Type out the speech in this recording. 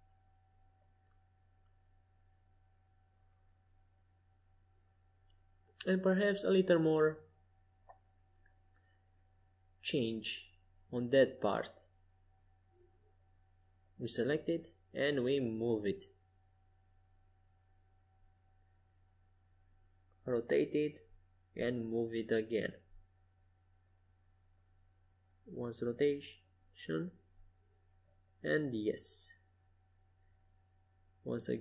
And perhaps a little more change on that part. We select it and we move it. Rotate it and move it again. Once rotation and yes. Once again.